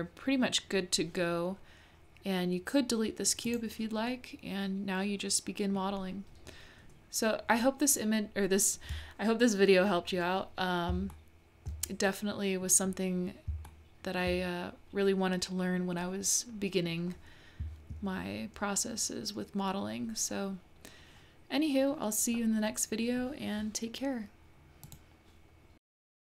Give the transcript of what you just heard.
pretty much good to go. And you could delete this cube if you'd like, and now you just begin modeling. So I hope this video helped you out. It definitely was something that I really wanted to learn when I was beginning my processes with modeling. So anywho, I'll see you in the next video, and take care.